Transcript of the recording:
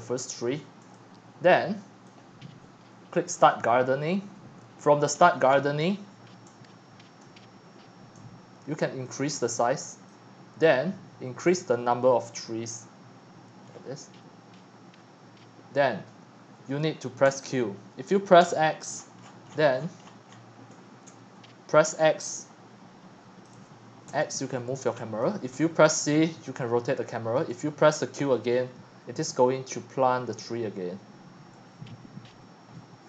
first tree. Then click Start Gardening. From the Start Gardening, you can increase the size, then increase the number of trees, like this. Then you need to press Q. If you press X, then press X, you can move your camera. If you press C, you can rotate the camera. If you press the Q again, it is going to plant the tree again.